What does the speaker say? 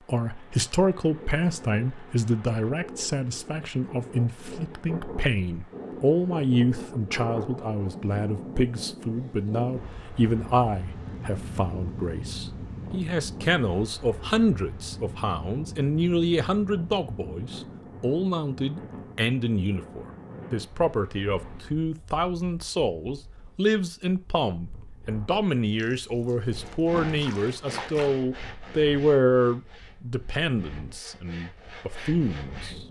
Our historical pastime is the direct satisfaction of inflicting pain. All my youth and childhood I was glad of pig's food, but now even I have found grace. He has kennels of hundreds of hounds and nearly 100 dog boys, all mounted and in uniform. His property of 2,000 souls lives in pomp and domineers over his poor neighbors as though they were dependents and buffoons.